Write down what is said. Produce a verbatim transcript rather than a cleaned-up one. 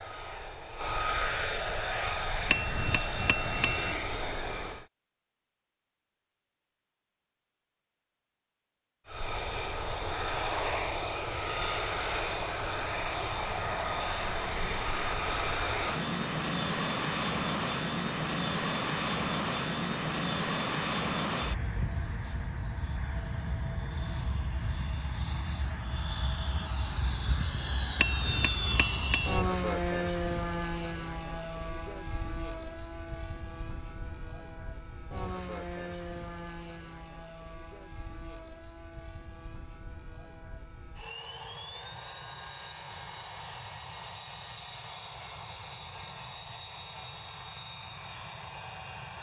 (no speech)